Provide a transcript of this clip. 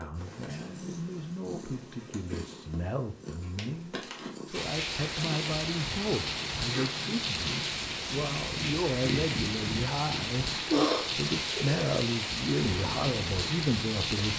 and there's no particular smell from me, so I kept my body full as a treatment, while you're regularly high. So the smell is really horrible, even for a place